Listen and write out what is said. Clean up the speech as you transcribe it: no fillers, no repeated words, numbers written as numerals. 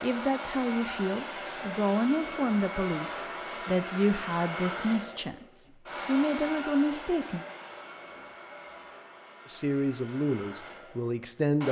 If that's how you feel, go and inform the police that you had this mischance. You made a little mistake. A series of lunas will extend